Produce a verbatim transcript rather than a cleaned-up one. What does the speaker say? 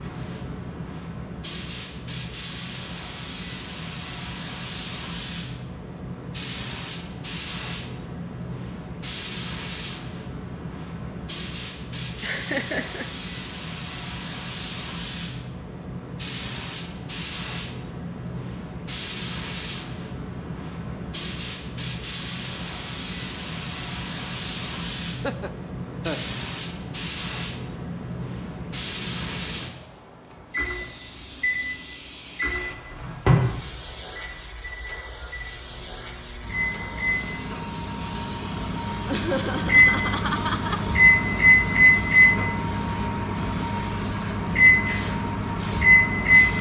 (no speech)